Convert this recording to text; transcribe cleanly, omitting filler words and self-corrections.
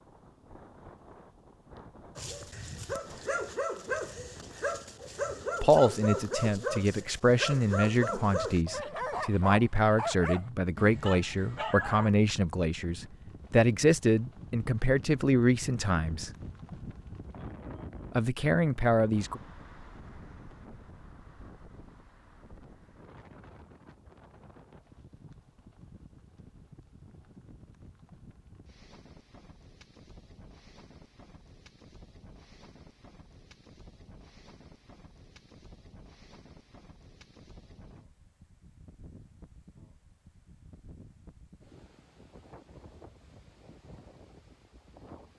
Pulse in its attempt to give expression in measured quantities to the mighty power exerted by the great glacier or combination of glaciers that existed in comparatively recent times. Of the carrying power of these